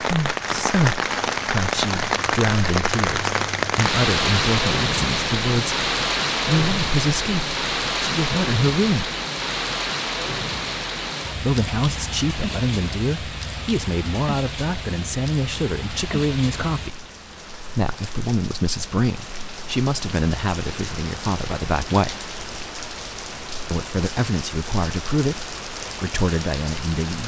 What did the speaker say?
"Oh, sir," cried she, drowned in tears, and uttered in broken accents the words, "Your wife has escaped. She is not in her room." Though the house is cheap and letting them dear, he has made more out of that than in sanding his sugar and chicorying his coffee. Now, if the woman was Mrs. Vrain, she must have been in the habit of visiting your father by the back way." "And what further evidence you require to prove it?" retorted Diana indignantly.